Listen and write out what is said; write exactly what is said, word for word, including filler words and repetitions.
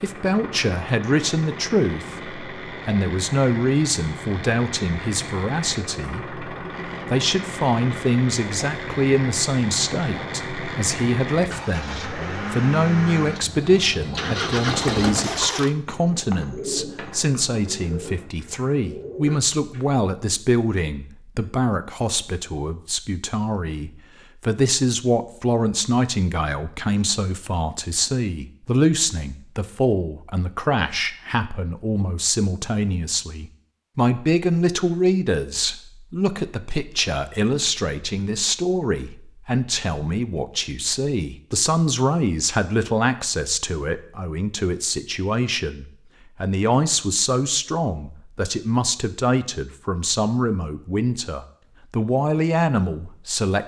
If Belcher had written the truth, and there was no reason for doubting his veracity, they should find things exactly in the same state as he had left them, for no new expedition had gone to these extreme continents since eighteen fifty-three. We must look well at this building, the Barrack Hospital of Scutari, for this is what Florence Nightingale came so far to see. The loosening, the fall, and the crash happen almost simultaneously. My big and little readers, look at the picture illustrating this story and tell me what you see. The sun's rays had little access to it owing to its situation, and the ice was so strong that it must have dated from some remote winter. The wily animal selected